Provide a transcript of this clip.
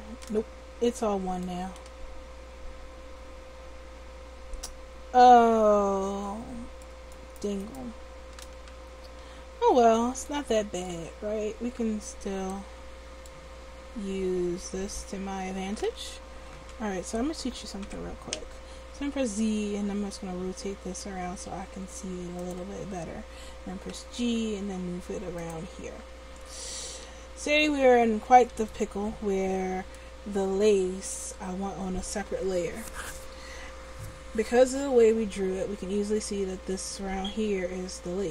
Nope, it's all one now. Oh, dingle. Oh well, it's not that bad, right? We can still use this to my advantage. Alright, so I'm going to teach you something real quick. So I'm going to press Z, and I'm just going to rotate this around so I can see it a little bit better. And press G, and then move it around here. Say we're in quite the pickle where the lace I want on a separate layer. Because of the way we drew it, we can easily see that this around here is the lace.